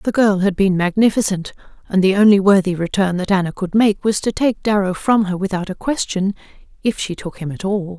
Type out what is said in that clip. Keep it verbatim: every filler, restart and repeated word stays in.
The girl had been magnificent, and the only worthy return that Anna could make was to take Darrow from her without a question, if she took him at all.